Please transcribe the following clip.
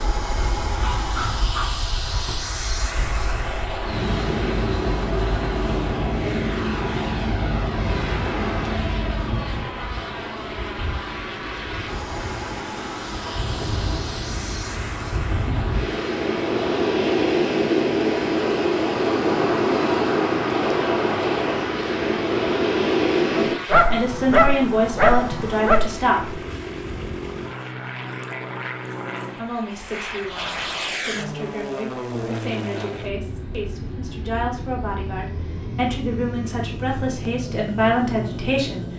And a stentorian voice bellowed to the driver to stop. "I'm only 61, said Mr. Grimwood, with the same rigid face, with Mr. Giles for a bodyguard, entered the room in such breathless haste and violent agitation